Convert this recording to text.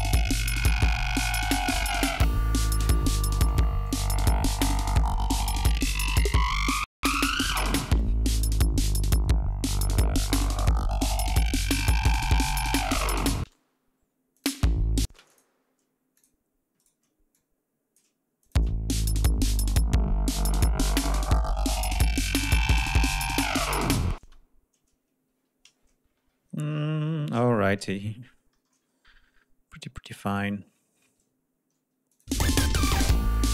Alrighty. Pretty fine.